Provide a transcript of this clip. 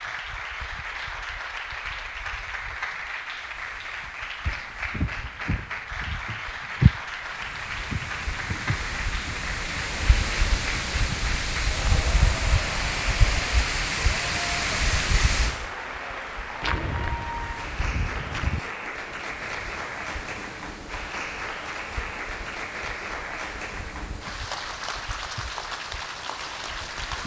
(no speech)